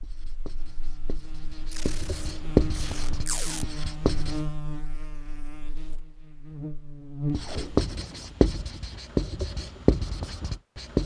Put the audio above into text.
(no speech)